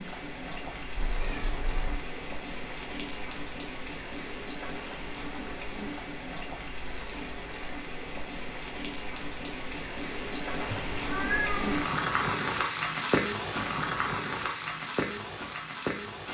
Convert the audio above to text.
(no speech)